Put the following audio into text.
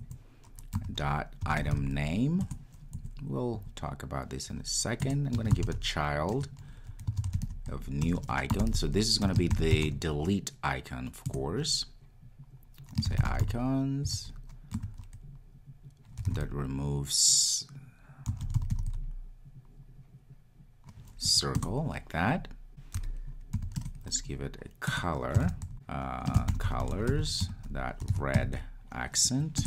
dot item name. We'll talk about this in a second. I'm going to give a child of new icon. So this is going to be the delete icon, of course. Say icons that removes circle like that. Let's give it a color. Colors that red accent.